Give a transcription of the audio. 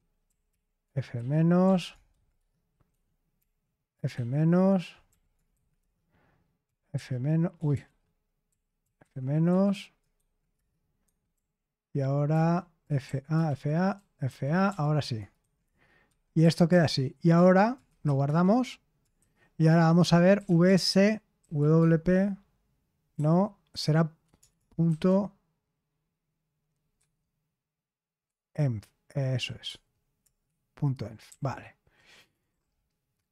F menos. F menos. F menos. Uy. F menos. Y ahora FA, FA, FA. Ahora sí. Y esto queda así. Y ahora lo guardamos. Y ahora vamos a ver VS, WP. No, será punto env. Eso es. Punto env. Vale.